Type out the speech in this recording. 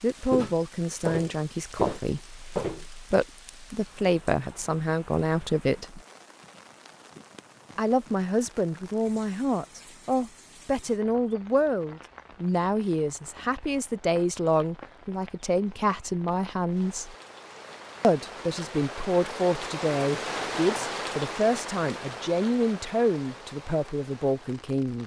Luitpold Wolkenstein drank his coffee, but the flavour had somehow gone out of it. I love my husband with all my heart. Oh, better than all the world. Now he is as happy as the day's long, like a tame cat in my hands. Blood that has been poured forth today gives, for the first time, a genuine tone to the purple of the Balkan Kings.